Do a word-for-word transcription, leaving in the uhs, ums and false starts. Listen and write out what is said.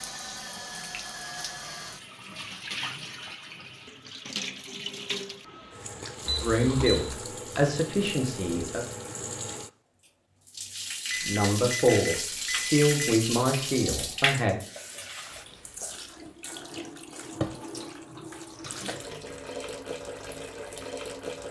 Room built. A sufficiency of... Number four. Filled with my feel. I have.